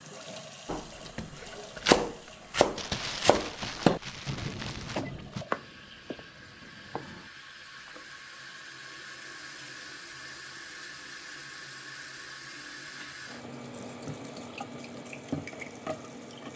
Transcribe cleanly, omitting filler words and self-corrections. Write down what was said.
(no speech)